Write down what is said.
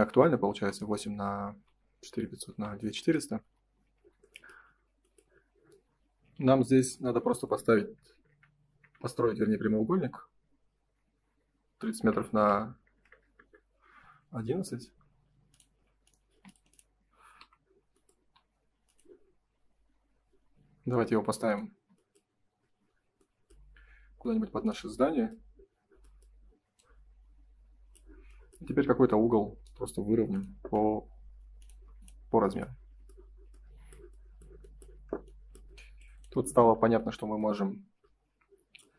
актуально, получается 8 на 4500 на 2400. Нам здесь надо просто построить, вернее, прямоугольник 30 метров на 11. Давайте его поставим куда-нибудь под наше здание. И теперь какой-то угол просто выровняем по размеру. Тут стало понятно, что мы можем